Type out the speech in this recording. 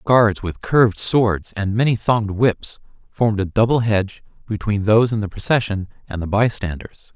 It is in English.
Guards with curved swords and many-thonged whips formed a double hedge between those in the procession and the bystanders.